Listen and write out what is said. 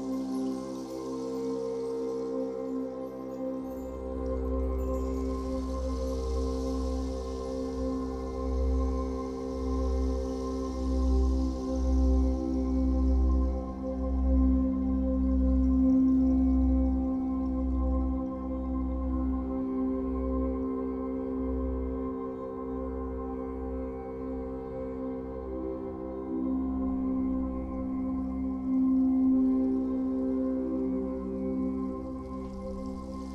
(no speech)